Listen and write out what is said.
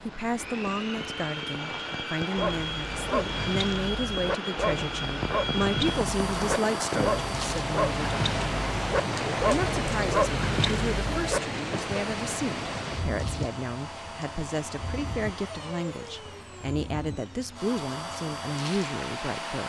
He passed the long-necked guard again, finding the man half asleep, and then made his way to the treasure chamber. My people seem to dislike strangers, said the older doctor. I'm not surprised as much, because we're the first strangers they have ever seen. Parrots, he had known, had possessed a pretty fair gift of language, and he added that this blue one seemed an unusually bright bird.